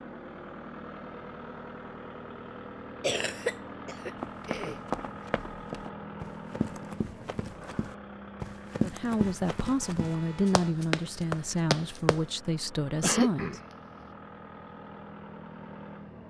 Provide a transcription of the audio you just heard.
But how was that possible when I did not even understand the sounds for which they stood as signs?